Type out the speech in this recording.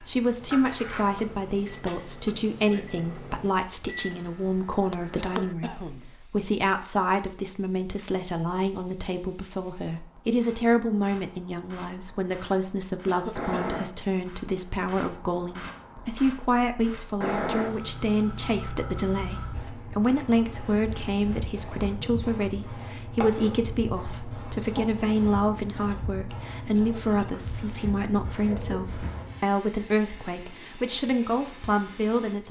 She was too much excited by these thoughts to do anything but light stitching in a warm corner of the dining room, with the outside of this momentous letter lying on the table before her. It is a terrible moment in young lives when the closeness of love's bond has turned to this power of galling. A few quiet weeks followed, during which Dan chafed at the delay, and when at length word came that his credentials were ready, he was eager to be off, to forget a vain love in hard work, and live for others, since he might not for himself. With an earthquake which should engulf Plumfield and its